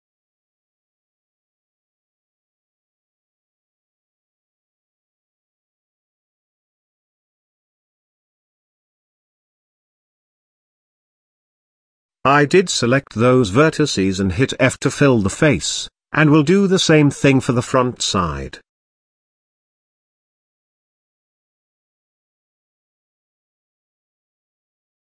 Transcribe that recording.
I did select those vertices and hit F to fill the face, and will do the same thing for the front side.